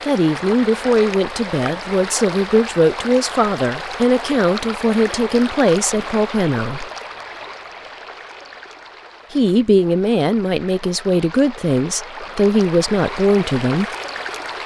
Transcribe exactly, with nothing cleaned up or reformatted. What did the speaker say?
That evening, before he went to bed, Lord Silverbridge wrote to his father an account of what had taken place at Polpenno. He, being a man, might make his way to good things, though he was not born to them.